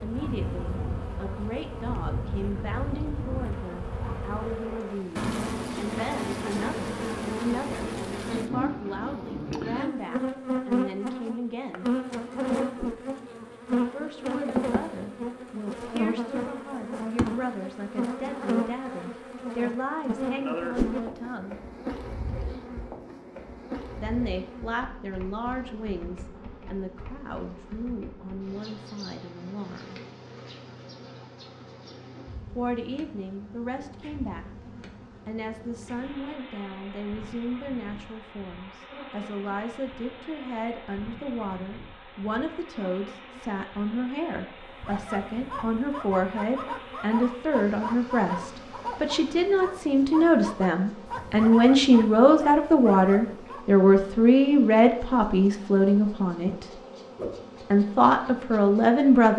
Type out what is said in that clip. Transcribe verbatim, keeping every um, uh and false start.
Immediately, a great dog came bounding toward her out of the ravine, and then another and another, and barked loudly, ran back, and then came again. The first word of the other will pierce through the hearts of your brothers like a deadly dagger, their lives hang upon your tongue. Then they flapped their large wings, and the crowd drew on one side in alarm. Toward evening, the rest came back, and as the sun went down, they resumed their natural forms. As Eliza dipped her head under the water, one of the toads sat on her hair, a second on her forehead, and a third on her breast. But she did not seem to notice them, and when she rose out of the water, there were three red poppies floating upon it, and thought of her eleven brothers